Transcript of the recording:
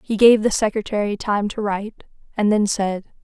He gave the secretary time to write, and then said,